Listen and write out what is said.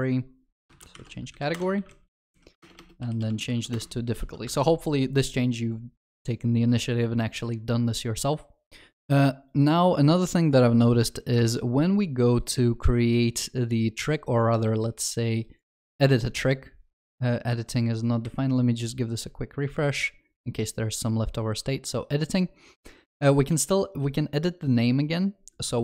So change category, and then change this to difficulty. So hopefully this change you've taken the initiative and actually done this yourself. Now another thing that I've noticed is when we go to create the trick, or rather let's say edit a trick, editing is not defined. Let me just give this a quick refresh in case there's some leftover state. So editing, we can edit the name again. So